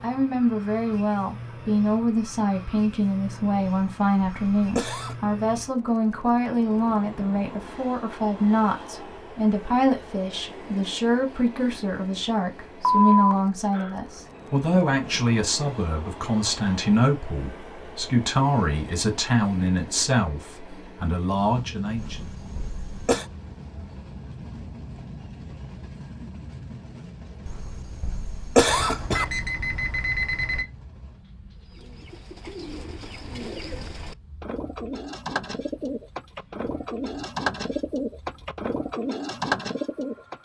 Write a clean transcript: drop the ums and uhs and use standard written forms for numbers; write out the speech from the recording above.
I remember very well being over the side painting in this way one fine afternoon, our vessel going quietly along at the rate of 4 or 5 knots, and a pilot fish, the sure precursor of the shark, swimming alongside of us. Although actually a suburb of Constantinople, Scutari is a town in itself, and a large and ancient.